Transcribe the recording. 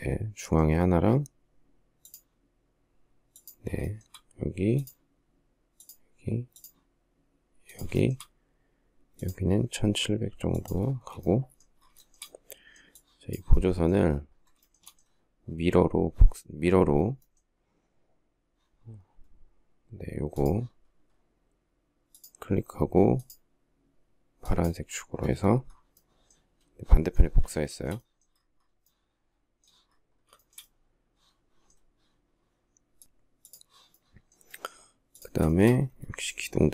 네, 중앙에 하나랑 네, 여기는 1700 정도 가고, 자, 이 보조선을 미러로 네, 요거 클릭하고 파란색 축으로 해서 반대편에 복사했어요. 그 다음에 역시 기둥